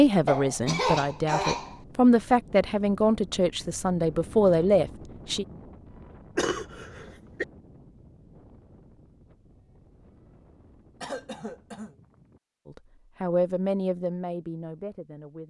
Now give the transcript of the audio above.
may have arisen, but I doubt it, from the fact that having gone to church the Sunday before they left, she... However, many of them may be no better than a withered